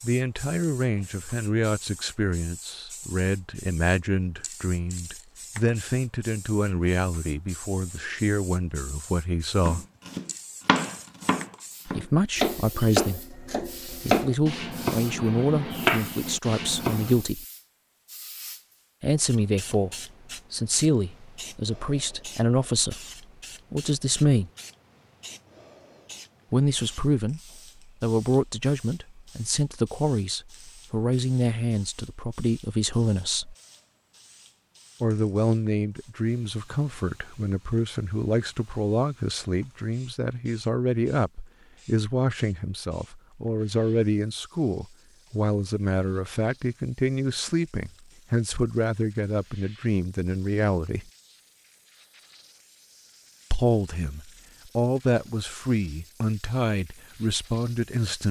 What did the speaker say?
The entire range of Henriotte's experience, read, imagined, dreamed, then fainted into unreality before the sheer wonder of what he saw. If much, I praise them. If little, I issue an order to inflict stripes on the guilty. Answer me, therefore, sincerely, as a priest and an officer. What does this mean? When this was proven, they were brought to judgment and sent to the quarries for raising their hands to the property of His Holiness. Or the well-named dreams of comfort, when a person who likes to prolong his sleep dreams that he is already up, is washing himself, or is already in school, while as a matter of fact he continues sleeping, hence would rather get up in a dream than in reality. Appalled him. All that was free, untied, responded instantly.